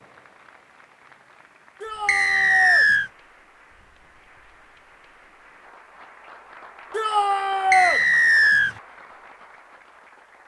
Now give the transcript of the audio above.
(no speech)